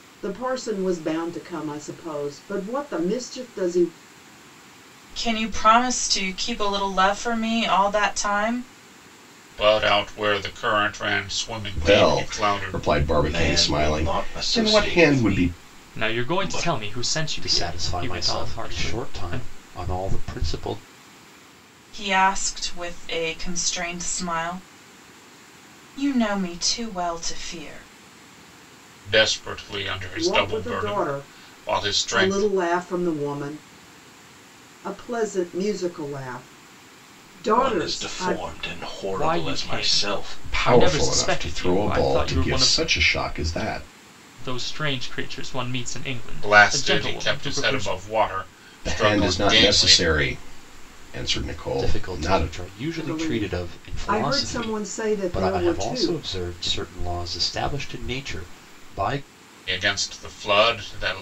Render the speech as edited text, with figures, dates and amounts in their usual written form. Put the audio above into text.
The parson was bound to come, I suppose, but what the mischief does he... Can you promise to keep a little love for me all that time? But out where the current ran swimming, well, replied Barbicane, smiling. In what hand would be... Now you're going to tell me who sent you to satisfy myself in a short time on all the principle. He asked with a constrained smile. You know me too well to fear. Desperately under his double burden, while his strength... A little laugh from the woman. A pleasant musical laugh. Daughters, one as deformed and horrible as myself. Powerful enough to throw a ball to give such a shock as that. Those strange creatures one meets in England. Blasted, he kept his head above water. The hand is not necessary, answered Nicole. Difficulties which are usually treated of in philosophy. I heard someone say that but I have also observed certain laws established in nature by... Against the flood that